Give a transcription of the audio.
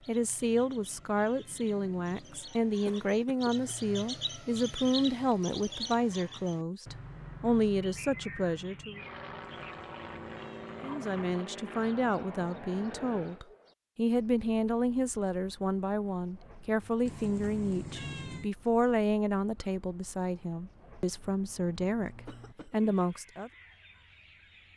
It is sealed with scarlet sealing wax, and the engraving on the seal is a plumed helmet with the visor closed. Only it is such a pleasure to... things I managed to find out without being told. He had been handling his letters one by one, carefully fingering each, before laying it on the table beside him. It is from Sir Derek, and amongst others...